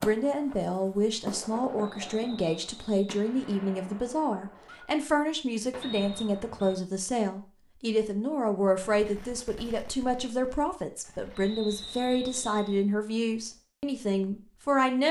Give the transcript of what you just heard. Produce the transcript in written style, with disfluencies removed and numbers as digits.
Brenda and Belle wished a small orchestra engaged to play during the evening of the bazaar, and furnished music for dancing at the close of the sale. Edith and Nora were afraid that this would eat up too much of their profits, but Brenda was very decided in her views. Anything, for I know